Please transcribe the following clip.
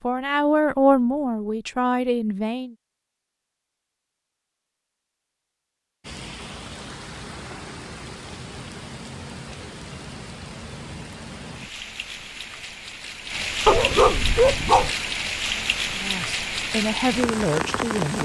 For an hour or more we tried in vain. Yes, in a heavy lurch to wind.